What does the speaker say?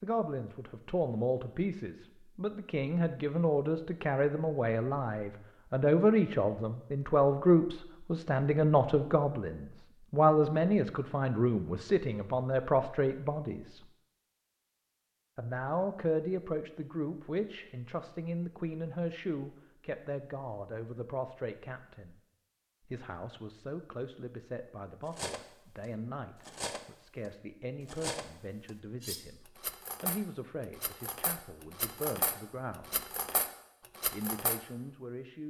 The goblins would have torn them all to pieces, but the king had given orders to carry them away alive, and over each of them, in 12 groups, was standing a knot of goblins, while as many as could find room were sitting upon their prostrate bodies. And now Curdie approached the group which, entrusting in the queen and her shoe, kept their guard over the prostrate captain. His house was so closely beset by the populace, day and night, that scarcely any person ventured to visit him, and he was afraid that his chapel would be burnt to the ground. Invitations were issued